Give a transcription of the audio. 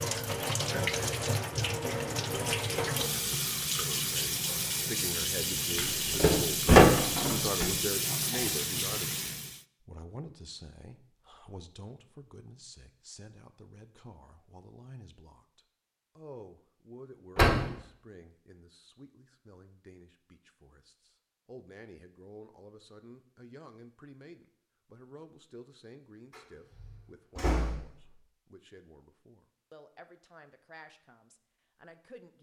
Sticking her head between the she thought it was their neighbor who noticed. What I wanted to say was, don't, for goodness sake, send out the red car while the line is blocked. Oh, would it were spring in the sweetly smelling Danish beech forests. Old Nanny had grown all of a sudden a young and pretty maiden, but her robe was still the same green stiff with white flowers, which she had worn before. Well, every time the crash comes, and I couldn't